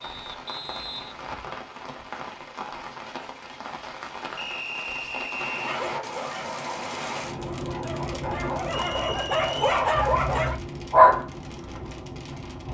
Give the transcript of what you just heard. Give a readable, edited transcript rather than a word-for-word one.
(no speech)